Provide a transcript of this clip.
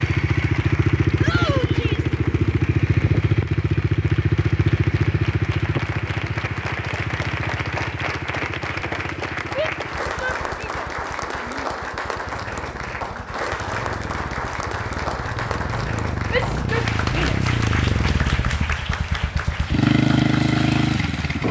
Oh, jeez. Mr. Penis.